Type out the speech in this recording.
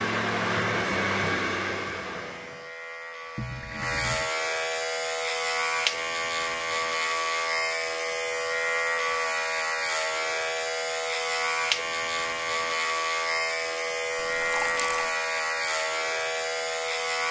(no speech)